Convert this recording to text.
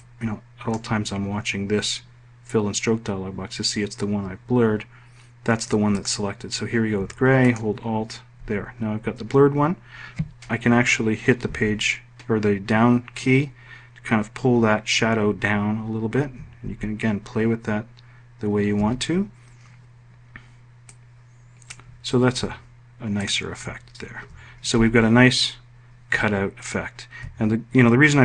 at all times I'm watching this fill and stroke dialog box to see it's the one I've blurred. That's the one that's selected. So here we go with gray, hold Alt, there. Now I've got the blurred one. I can actually hit the page or the down key to kind of pull that shadow down a little bit. And you can again play with that the way you want to. So that's a nicer effect there. So we've got a nice cutout effect. And the reason